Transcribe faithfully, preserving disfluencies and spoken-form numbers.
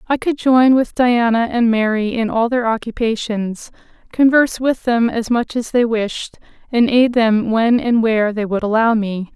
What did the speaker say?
I could join with Diana and Mary in all their occupations, converse with them as much as they wished, and aid them when and where they would allow me.